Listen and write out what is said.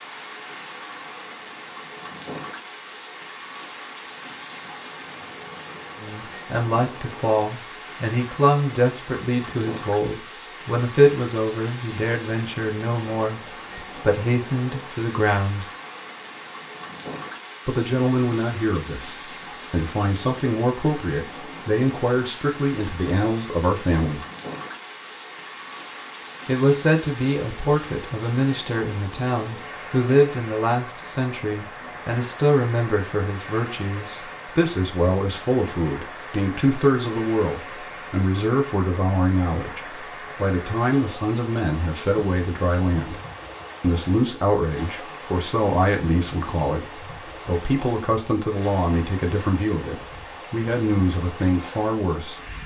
and like to fall, and he clung desperately to his hold. When the fit was over, he dared venture no more, but hastened to the ground. But the gentlemen would not hear of this, and to find something more appropriate, they inquired strictly into the annals of our family. It was said to be a portrait of a minister in the town who lived in the last century and is still remembered for his virtues. This as well is full of food, being 2/3 of the world, and reserved for devouring knowledge, by the time the sons of men have fed away the dry land. And this loose outrage, for so I at least would call it, though people accustomed to the law may take a different view of it, we had news of a thing far worse,